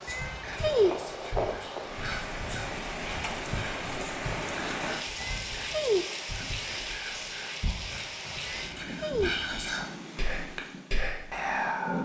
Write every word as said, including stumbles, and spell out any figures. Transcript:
Take care.